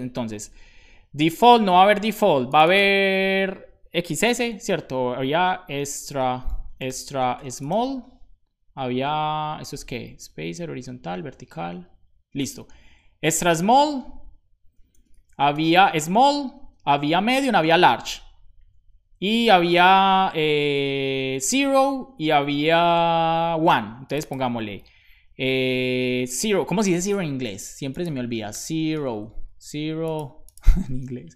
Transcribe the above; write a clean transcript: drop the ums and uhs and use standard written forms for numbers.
Entonces, default, no va a haber default, va a haber XS, ¿cierto? Había extra small, había, ¿eso es qué? Spacer, horizontal, vertical, listo. Extra small, había medium, había large. Y había 0 y había 1. Entonces pongámosle 0. ¿Cómo se dice 0 en inglés? Siempre se me olvida. 0 en inglés.